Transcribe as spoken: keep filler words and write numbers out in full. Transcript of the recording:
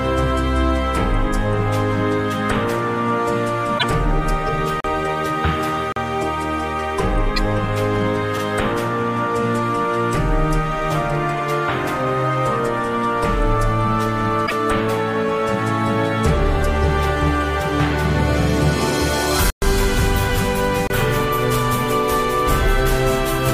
(no speech)